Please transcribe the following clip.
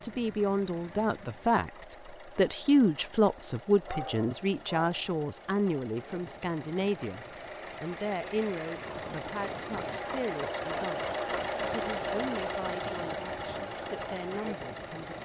to be beyond all doubt the fact that huge flocks of wood pigeons reach our shores annually from Scandinavia, and their inroads have had such serious results that it is only by joint action that their numbers can be